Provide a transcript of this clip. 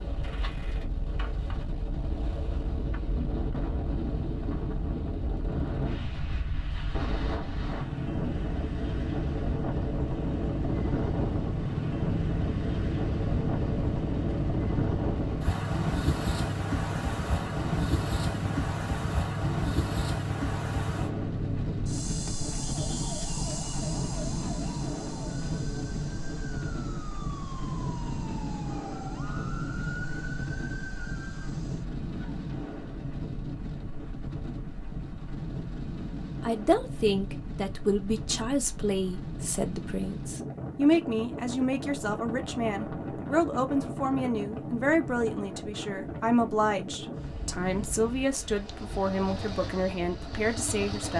I don't think that will be child's play, said the prince. You make me, as you make yourself, a rich man. The world opens before me anew, and very brilliantly, to be sure. I'm obliged. Time, Sylvia stood before him with her book in her hand, prepared to say her spell.